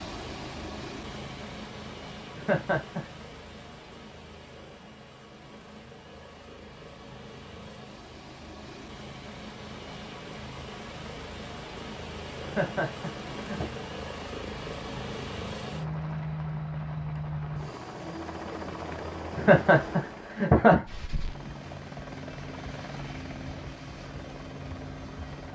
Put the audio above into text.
(no speech)